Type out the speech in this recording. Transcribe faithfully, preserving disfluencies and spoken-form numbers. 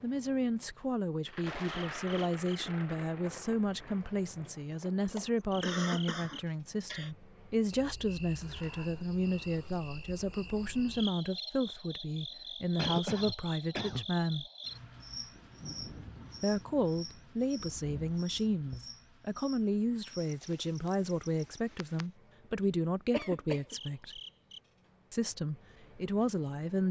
The misery and squalor which we people of civilization bear with so much complacency as a necessary part of the manufacturing system is just as necessary to the community at large as a proportionate amount of filth would be in the house of a private rich man. They are called labor-saving machines, a commonly used phrase which implies what we expect of them, but we do not get what we expect. System, it was alive and